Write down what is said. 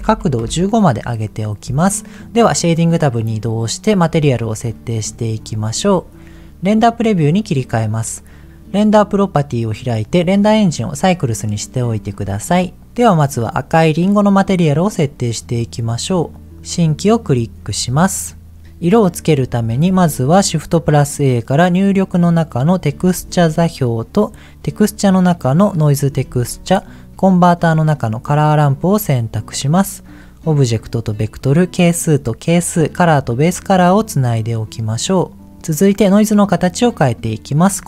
角度を15まで上げておきます。ではシェーディングタブに移動してマテリアルを設定していきましょう。レンダープレビューに切り替えます。レンダープロパティを開いてレンダーエンジンをサイクルスにしておいてください。ではまずは赤いリンゴのマテリアルを設定していきましょう。新規をクリックします。色をつけるためにまずは Shift+A から入力の中のテクスチャ座標とテクスチャの中のノイズテクスチャ、コンバーターの中のカラーランプを選択します。オブジェクトとベクトル、係数と係数、カラーとベースカラーをつないでおきましょう。続いてノイズの形を変えていきます。